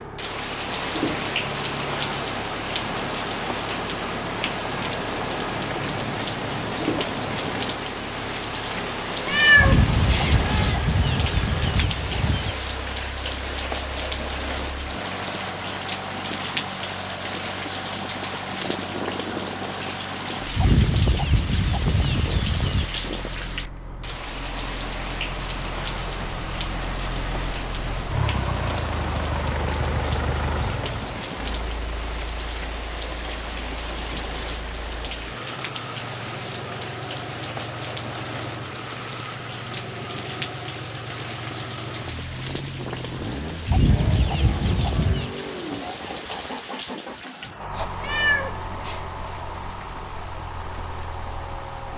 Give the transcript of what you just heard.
(no speech)